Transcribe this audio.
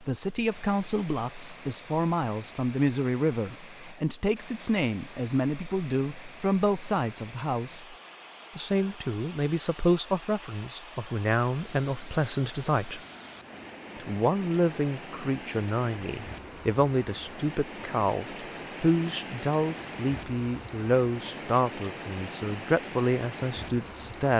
The city of Council Bluffs is 4 miles from the Missouri River and takes its name, as many people do, from both sides of the house. The same, too, may be supposed of reverence, of renown, and of pleasant delight. To one living creature nigh me, if only the stupid cow, whose dull, sleepy, low, startled me so dreadfully as I stood staring